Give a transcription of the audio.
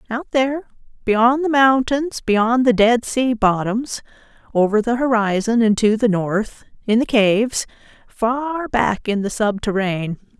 Out there, beyond the mountains, beyond the Dead Sea bottoms, over the horizon and to the north, in the caves, far back in the subterrane,